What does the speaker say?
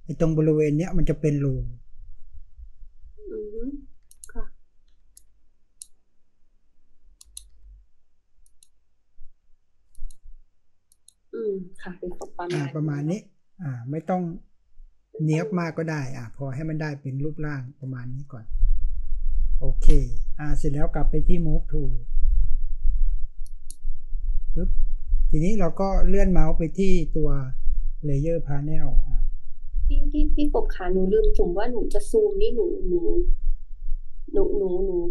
ตรงบริเวณเนี้ยมันจะเป็นรูค่ะค่ะเป็นประมาณนี้ไม่ต้องเนียบมากก็ได้พอให้มันได้เป็นรูปร่างประมาณนี้ก่อนโอเคเสร็จแล้วกลับไปที่ Move Tool ปึ๊บทีนี้เราก็เลื่อนเมาส์ไปที่ตัว Layer Panel พี่กบขาหนูลืมจุ่มว่าหนูจะซูมนี่หนู